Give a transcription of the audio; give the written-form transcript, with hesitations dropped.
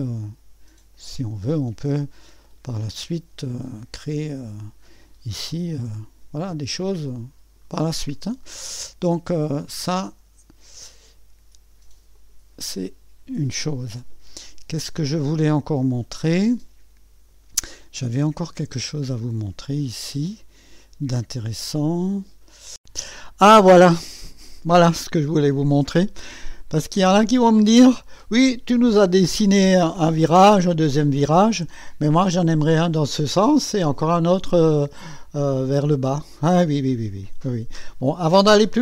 si on veut, on peut par la suite créer ici voilà, des choses par la suite. Hein. Donc ça, c'est une chose. Qu'est-ce que je voulais encore montrer? J'avais encore quelque chose à vous montrer ici, d'intéressant. Ah voilà, voilà ce que je voulais vous montrer. Parce qu'il y en a qui vont me dire, oui, tu nous as dessiné un virage, un deuxième virage, mais moi j'en aimerais un dans ce sens et encore un autre vers le bas. Ah oui. Bon, avant d'aller plus